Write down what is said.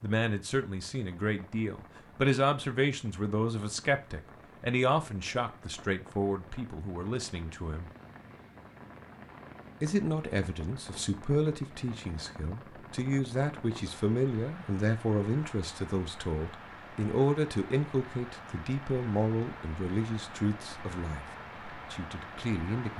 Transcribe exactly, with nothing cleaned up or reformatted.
The man had certainly seen a great deal, but his observations were those of a skeptic, and he often shocked the straightforward people who were listening to him. Is it not evidence of superlative teaching skill to use that which is familiar and therefore of interest to those taught, in order to inculcate the deeper moral and religious truths of life? Tutor clearly indicates.